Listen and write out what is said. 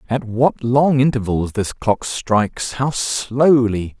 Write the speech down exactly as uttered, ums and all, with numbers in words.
At what long intervals this clock strikes, how slowly!